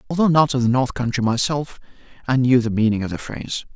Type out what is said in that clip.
Although not of the North Country myself, I knew the meaning of the phrase.